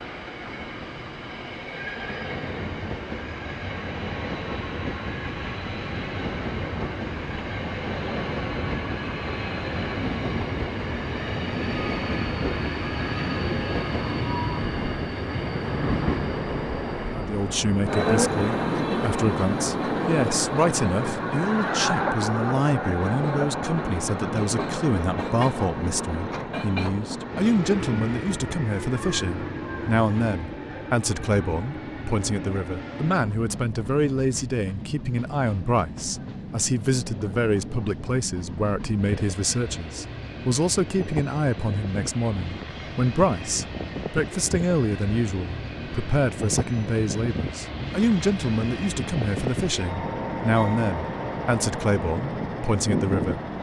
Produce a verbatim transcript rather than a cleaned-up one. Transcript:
Shoemaker briskly, after a glance. Yes, right enough. The old chap was in the library when Ambrose Company said that there was a clue in that Barthorpe mystery, he mused. A young gentleman that used to come here for the fishing. Now and then, answered Claiborne, pointing at the river. The man who had spent a very lazy day in keeping an eye on Bryce, as he visited the various public places whereat he made his researches, was also keeping an eye upon him next morning, when Bryce, breakfasting earlier than usual, prepared for a second day's labours. A young gentleman that used to come here for the fishing. Now and then, answered Claiborne, pointing at the river.